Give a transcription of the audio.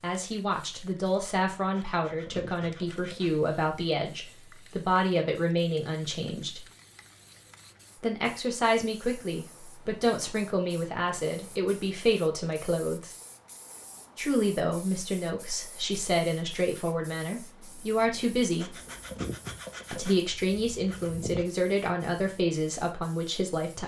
As he watched, the dull saffron powder took on a deeper hue about the edge, the body of it remaining unchanged. "Then exorcise me quickly, but don't sprinkle me with acid. It would be fatal to my clothes." "Truly, though, Mr. Noakes," she said in a straightforward manner, "you are too busy." To the extraneous influence it exerted on other phases upon which his life